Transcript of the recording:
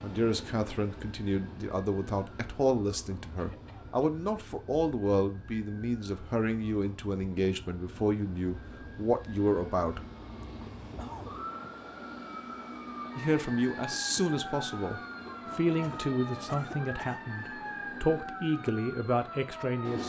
Dearest Catherine, continued the other without at all listening to her, I would not for all the world be the means of hurrying you into an engagement before you knew what you were about. Hear from you as soon as possible. Feeling too that something had happened, talked eagerly about extraneous